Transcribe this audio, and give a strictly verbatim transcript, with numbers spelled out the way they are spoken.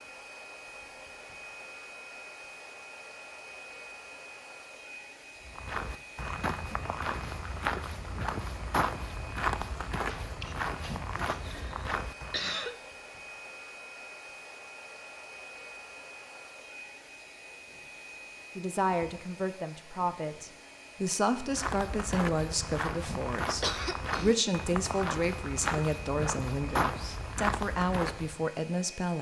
He desired to convert them to profit. The softest carpets and rugs covered the floors. Rich and tasteful draperies hung at doors and windows. Sat for hours before Edna's palette.